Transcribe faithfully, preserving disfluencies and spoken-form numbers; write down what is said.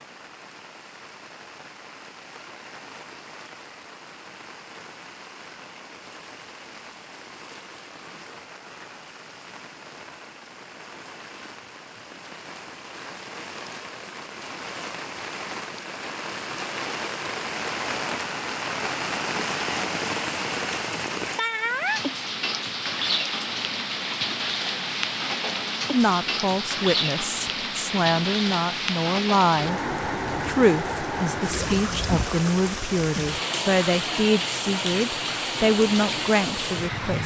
Not false witness, slander not nor lie. Truth is the speech of inward purity. Were they feared Sigurd, they would not grant the request.